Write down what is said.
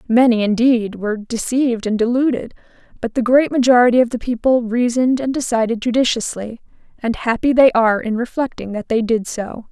Many, indeed, were deceived and deluded, but the great majority of the people reasoned and decided judiciously, and happy they are in reflecting that they did so.